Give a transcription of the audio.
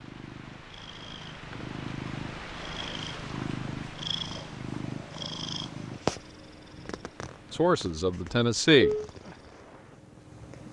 Sources of the Tennessee.